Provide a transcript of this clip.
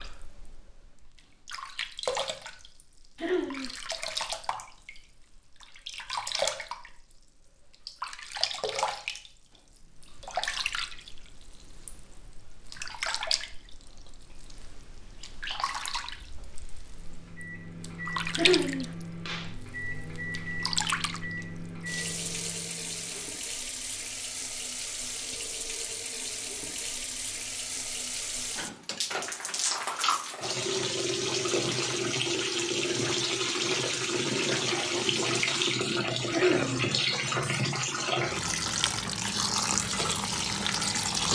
(no speech)